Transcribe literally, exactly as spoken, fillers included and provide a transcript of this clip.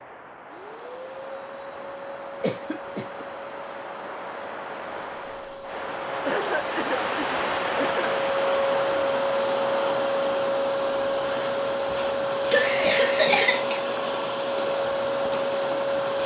(no speech)